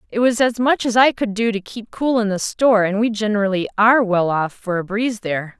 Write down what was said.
It was as much as I could do to keep cool in the store, and we generally are well off for a breeze there.